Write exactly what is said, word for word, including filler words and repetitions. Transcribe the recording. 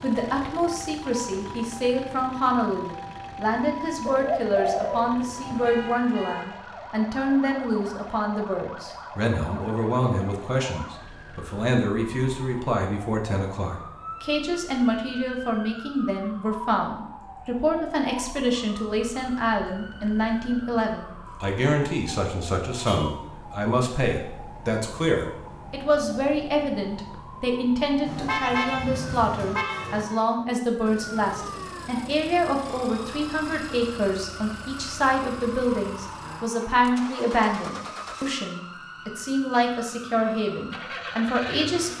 With the utmost secrecy, he sailed from Honolulu, landed his bird killers upon the seabird wonderland, and turned them loose upon the birds. Reynolds overwhelmed him with questions, but Philander refused to reply before ten o'clock. Cages and material for making them were found. Report of an expedition to Laysan Island in nineteen eleven. I guarantee such and such a sum. I must pay it. That's clear. It was very evident they intended to carry on the slaughter as long as the birds lasted. An area of over three hundred acres on each side of the buildings was apparently abandoned. Ocean, it seemed like a secure haven, and for ages